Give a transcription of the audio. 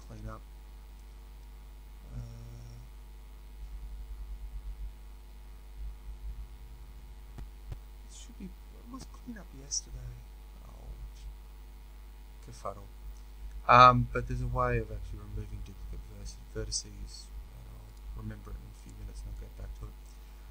clean up. It was clean up yesterday. Oh, kerfuddle. But there's a way of actually removing duplicate vertices. I'll remember it in a few minutes and I'll get back to it.